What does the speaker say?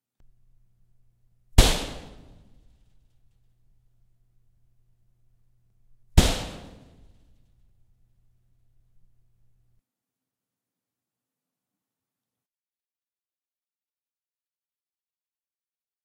(no speech)